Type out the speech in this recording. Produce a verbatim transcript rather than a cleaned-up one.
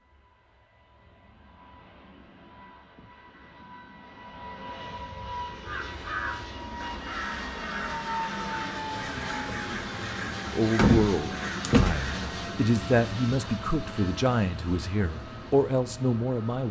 Old world. Aye. It is that he must be cooked for the giant who is here, or else no more of my